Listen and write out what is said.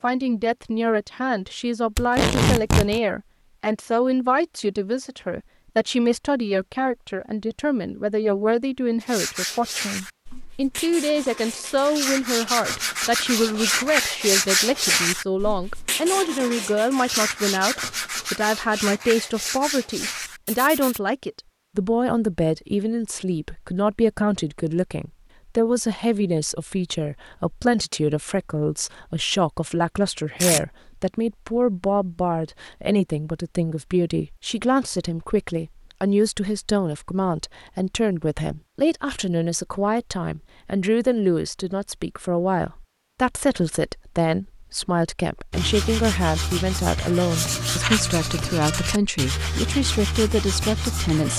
Finding death near at hand, she is obliged to select an heir, and so invites you to visit her, that she may study your character and determine whether you are worthy to inherit her fortune. In 2 days I can so win her heart that she will regret she has neglected me so long. An ordinary girl might not win out, but I've had my taste of poverty, and I don't like it. The boy on the bed, even in sleep, could not be accounted good-looking. There was a heaviness of feature, a plentitude of freckles, a shock of lackluster hair, that made poor Bob Bard anything but a thing of beauty. She glanced at him quickly, unused to his tone of command, and turned with him. Late afternoon is a quiet time, and Ruth and Louis did not speak for a while. "That settles it, then," smiled Kemp, and shaking her hand, he went out alone. Was constructed throughout the country, which restricted the destructive tendency